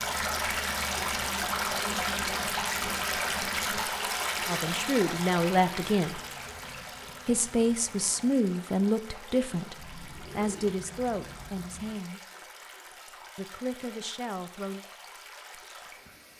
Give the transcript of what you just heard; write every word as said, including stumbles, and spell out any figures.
Alvin shrewd, and now he laughed again. His face was smooth and looked different, as did his throat and his hand. The click of a shell thrown...